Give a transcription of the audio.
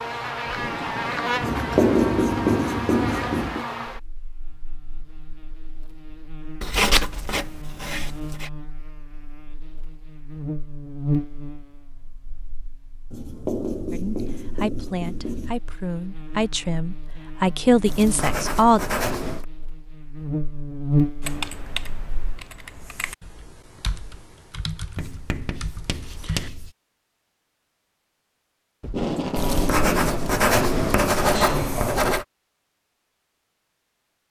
I plant, I prune, I trim, I kill the insects all